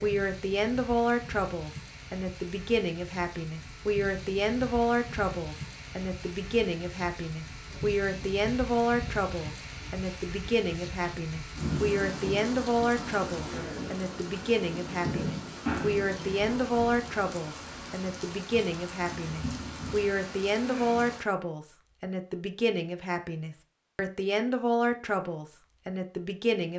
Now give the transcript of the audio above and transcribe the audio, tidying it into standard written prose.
We are at the end of all our troubles, and at the beginning of happiness. We are at the end of all our troubles, and at the beginning of happiness. We are at the end of all our troubles, and at the beginning of happiness. We are at the end of all our troubles, and at the beginning of happiness. We are at the end of all our troubles, and at the beginning of happiness. We are at the end of all our troubles, and at the beginning of happiness. We are at the end of all our troubles, and at the beginning of